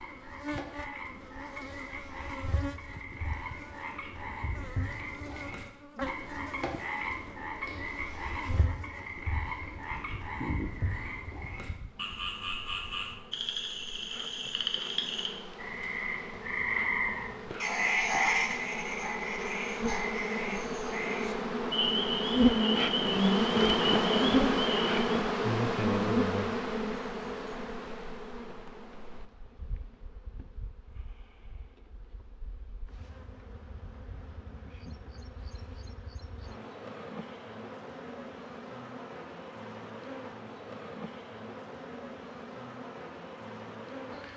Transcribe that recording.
(no speech)